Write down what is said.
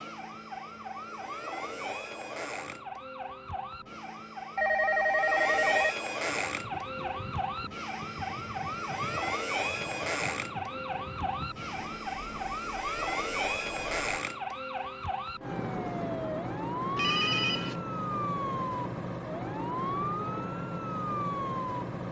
(no speech)